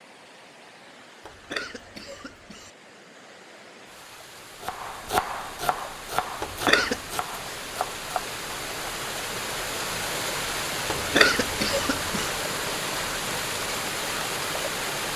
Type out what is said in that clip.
(no speech)